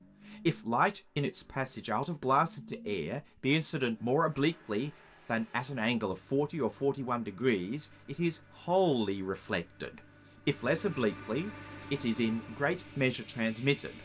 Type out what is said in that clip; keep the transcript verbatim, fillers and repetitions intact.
If light in its passage out of glass into air be incident more obliquely than at an angle of forty or forty-one degrees, it is wholly reflected. If less obliquely, it is in great measure transmitted.